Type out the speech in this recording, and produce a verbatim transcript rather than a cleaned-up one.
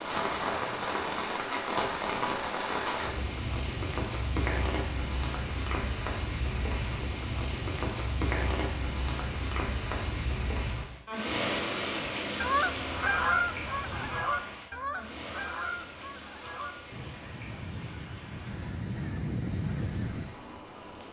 (no speech)